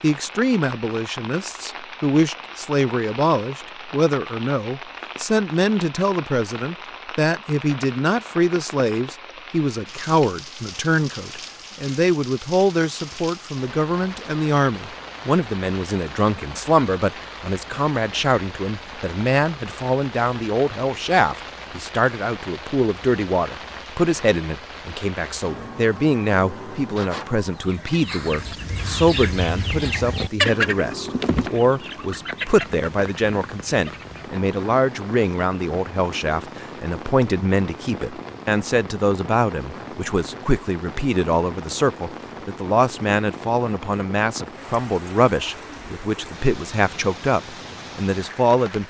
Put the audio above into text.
The extreme abolitionists, who wished slavery abolished, whether or no, sent men to tell the president that if he did not free the slaves, he was a coward and a turncoat, and they would withhold their support from the government and the army. One of the men was in a drunken slumber, but on his comrade shouting to him that a man had fallen down the old hell shaft, he started out to a pool of dirty water, put his head in it, and came back sober. There being now people enough present to impede the work, the sobered man put himself at the head of the rest, or was put there by the general consent, and made a large ring round the old hell shaft, and appointed men to keep it, and said to those about him, which was quickly repeated all over the circle, that the lost man had fallen upon a mass of crumbled rubbish with which the pit was half choked up, and that his fall had been